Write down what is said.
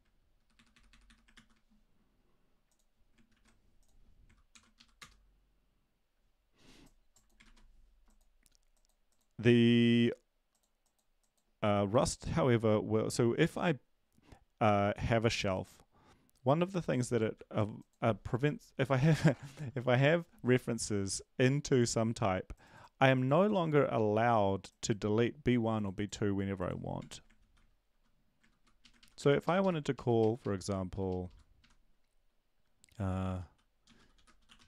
The Rust, however, will, so if I have a shelf, one of the things that it prevents, if I have references into some type, I am no longer allowed to delete B1 or B2 whenever I want. So if I wanted to call, for example,